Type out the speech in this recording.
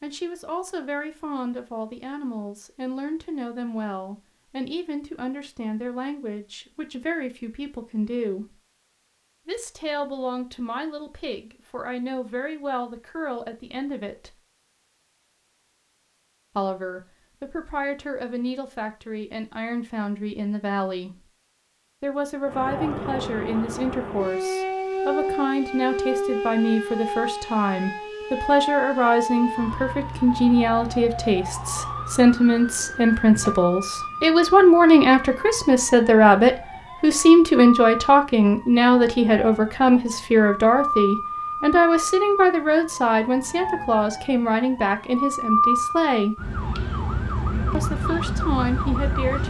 And she was also very fond of all the animals, and learned to know them well, and even to understand their language, which very few people can do. This tail belonged to my little pig, for I know very well the curl at the end of it. Oliver, the proprietor of a needle factory and iron foundry in the valley. There was a reviving pleasure in this intercourse, of a kind now tasted by me for the first time, the pleasure arising from perfect congeniality of tastes, sentiments, and principles. It was one morning after Christmas, said the rabbit, who seemed to enjoy talking now that he had overcome his fear of Dorothy, and I was sitting by the roadside when Santa Claus came riding back in his empty sleigh. It was the first time he had dared to